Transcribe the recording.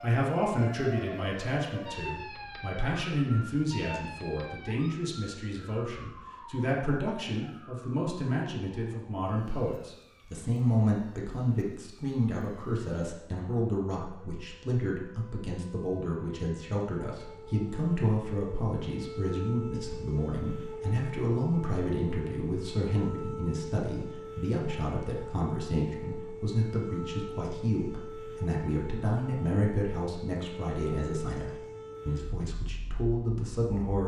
I have often attributed my attachment to, my passion and enthusiasm for, the dangerous mysteries of ocean to that production of the most imaginative of modern poets. The same moment, the convict screamed out a curse at us and hurled a rock which splintered up against the boulder which had sheltered us. He had come to offer apologies for his rudeness of the morning, and after a long private interview with Sir Henry in his study, the upshot of their conversation was that the breach is quite healed, and that we are to dine at Merripit House next Friday as a sign of it. In his voice, which told of the sudden horror